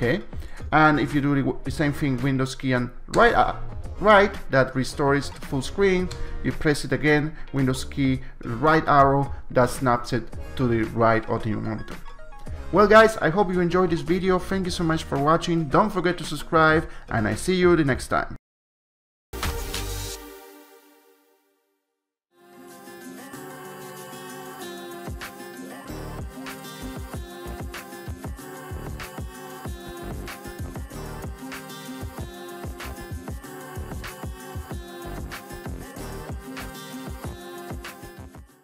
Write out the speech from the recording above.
Okay, and if you do the same thing, Windows key and right, that restores to full screen. You press it again, Windows key, right arrow, that snaps it to the right of the monitor. Well guys, I hope you enjoyed this video. Thank you so much for watching. Don't forget to subscribe, and I see you the next time.